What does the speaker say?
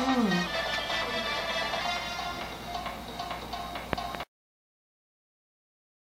(no speech)